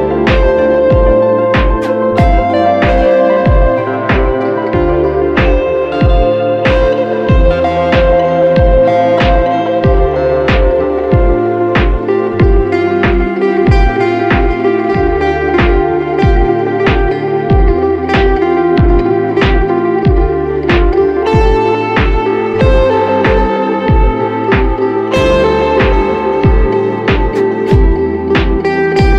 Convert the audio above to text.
(no speech)